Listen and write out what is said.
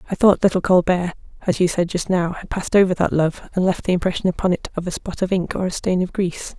I thought little Colbert, as you said just now, had passed over that love and left the impression upon it of a spot of ink or a stain of grease.